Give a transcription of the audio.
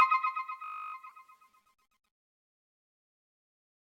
(no speech)